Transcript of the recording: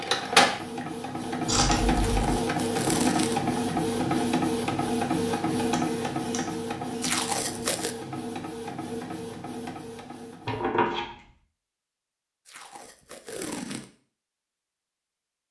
(no speech)